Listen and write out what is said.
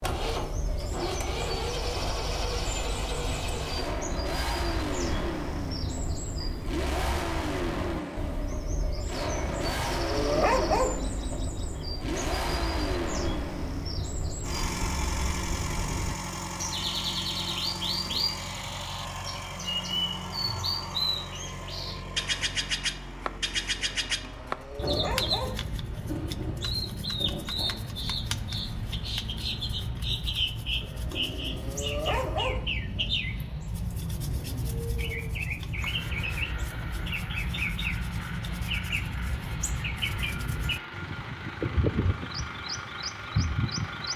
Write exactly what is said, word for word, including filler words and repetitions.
(no speech)